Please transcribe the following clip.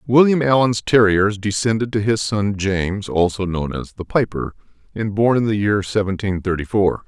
William Allen's terriers descended to his son James, also known as the Piper, and born in the year 1734.